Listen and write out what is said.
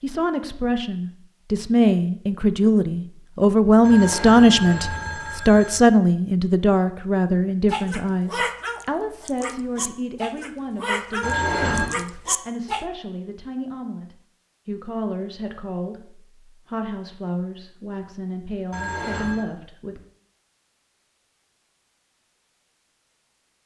He saw an expression, dismay, incredulity, overwhelming astonishment, start suddenly into the dark, rather indifferent eyes. Alice says you are to eat every one of those delicious sandwiches, and especially the tiny omelette. Few callers had called. Hothouse flowers, waxen and pale, had been left with